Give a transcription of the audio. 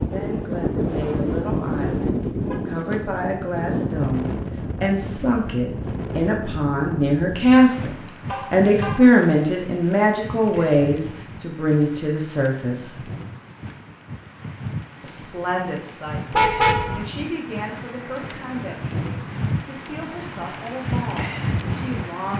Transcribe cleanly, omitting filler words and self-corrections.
Then Glinda made a little island covered by a glass dome and sunk it in a pond near her castle, and experimented in magical ways to bring it to the surface. A splendid sight, and she began for the first time that day to feel herself at a ball. She longed